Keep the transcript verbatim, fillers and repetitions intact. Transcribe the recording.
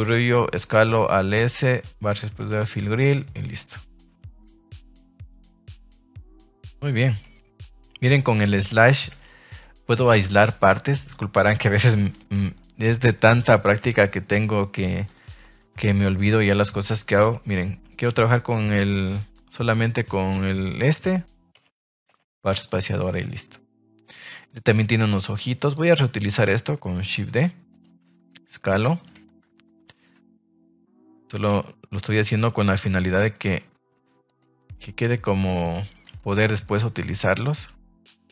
Yo escalo al S, barra explodida fill grill y listo. Muy bien. Miren, con el slash puedo aislar partes. Disculparán que a veces es de tanta práctica que tengo que, que me olvido ya las cosas que hago. Miren, quiero trabajar con el solamente con el este, barra espaciadora y listo. Este también tiene unos ojitos. Voy a reutilizar esto con Shift D. Escalo. Solo lo estoy haciendo con la finalidad de que, que quede como poder después utilizarlos.